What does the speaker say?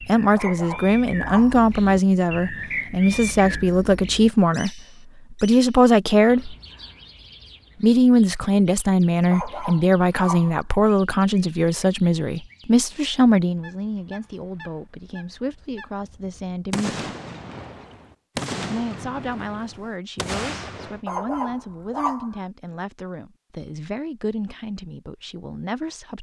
Aunt Martha was as grim and uncompromising as ever, and Mrs. Saxby looked like a chief mourner. But do you suppose I cared? Meeting you in this clandestine manner, and thereby causing that poor little conscience of yours such misery. Mr. Shelmardine was leaning against the old boat, but he came swiftly across to the sand to meet me. When I had sobbed out my last words, she rose, swept me one glance of withering contempt, and left the room. That is very good and kind to me, but she will never stop